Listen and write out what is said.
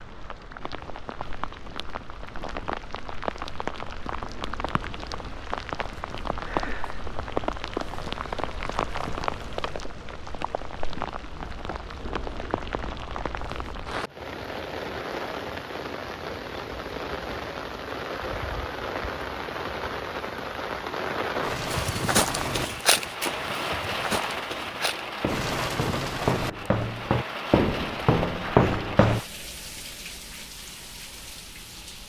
(no speech)